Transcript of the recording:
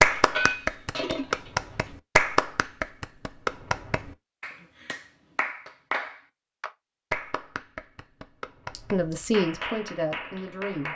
Of the scenes pointed at in the dream.